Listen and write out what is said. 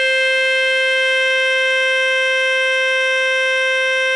(no speech)